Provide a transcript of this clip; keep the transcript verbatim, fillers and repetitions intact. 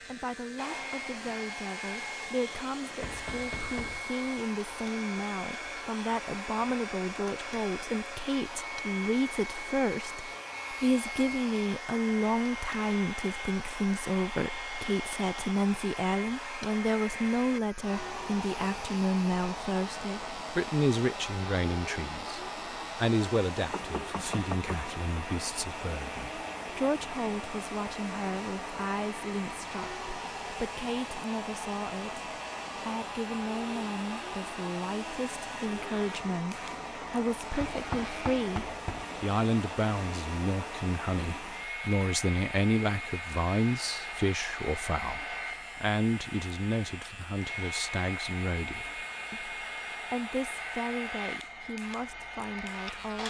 And by the luck of the very devil, there comes that foolproof thing in the same mouth from that abominable George Holt, and Kate reads it first. He is giving me a long time to think things over, Kate said to Nancy Allen when there was no letter in the afternoon mail Thursday. Britain is rich in grain and trees, and is well adapted for feeding cattle and the beasts of burden. George Holt was watching her with eyes lynx-sharp, but Kate never saw it. I had given no man the slightest encouragement. I was perfectly free. The island abounds in milk and honey, nor is there any lack of vines, fish or fowl, and it is noted for the hunting of stags and roe deer. And this very day he must find out all